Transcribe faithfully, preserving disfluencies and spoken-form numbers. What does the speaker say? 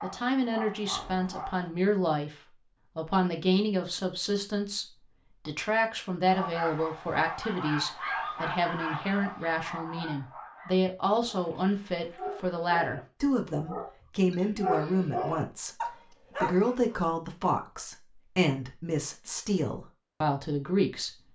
The time and energy spent upon mere life, upon the gaining of subsistence, detracts from that available for activities that have an inherent rational meaning. They are also unfit for the latter. Two of them came into our room at once, the girl they called the Fox and Miss Steele. While to the Greeks